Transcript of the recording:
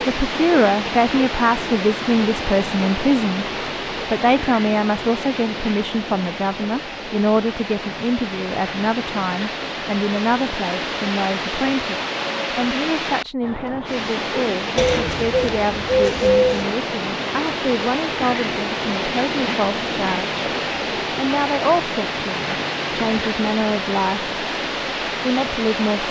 The procurer gave me a pass for visiting this person in prison, but they tell me I must also get permission from the governor in order to get an interview at another time and in another place than those appointed. And he is such an impenetrable fool that he would scarcely be able to do anything with me. I have cleared one insolvency from a totally false charge, and now they all flock to me. Change his manner of life. He meant to live more